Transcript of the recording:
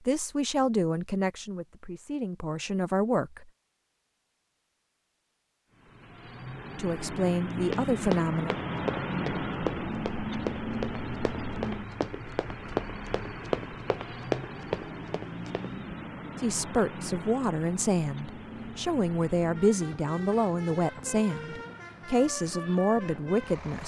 This we shall do in connection with the preceding portion of our work, to explain the other phenomena. See spurts of water and sand, showing where they are busy down below in the wet sand. Cases of morbid wickedness